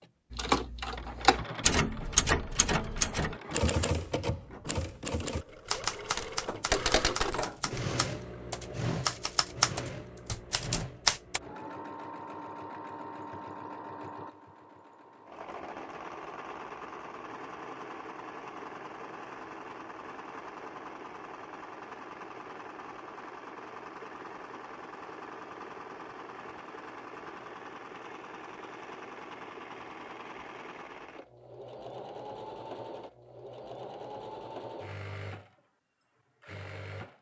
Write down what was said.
(no speech)